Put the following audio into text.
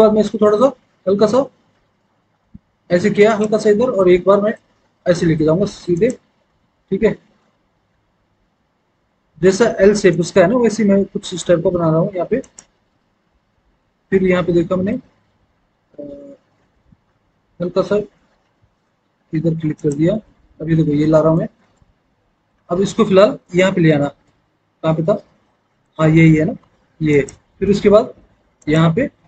बाद मैं इसको थोड़ा सा हल्का सा ऐसे किया, हल्का सा इधर, और एक बार मैं ऐसे लेके जाऊंगा सीधे, ठीक है। जैसा एल शेप उसका है ना, वैसे मैं कुछ इस टाइप का बना रहा हूँ यहाँ पे। फिर यहाँ पे देखा मैंने हल्का सा इधर क्लिक कर दिया। अभी देखो ये ला रहा हूँ मैं। अब इसको फिलहाल यहाँ पे ले आना, कहाँ पे था, हाँ यही है ना ये। फिर उसके बाद यहाँ पे